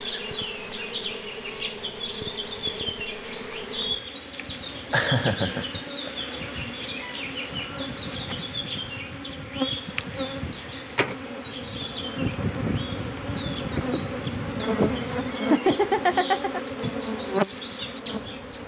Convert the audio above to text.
(no speech)